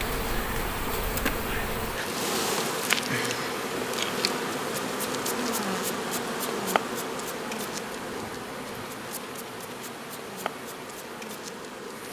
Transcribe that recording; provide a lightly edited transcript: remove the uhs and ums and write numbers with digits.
(no speech)